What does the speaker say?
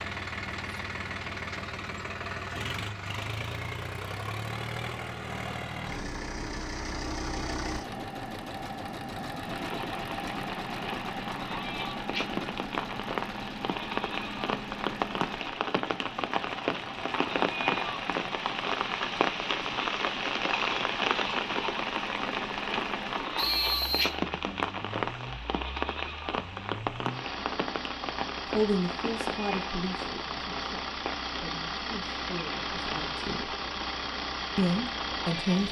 Holding the full squad of police agents and turns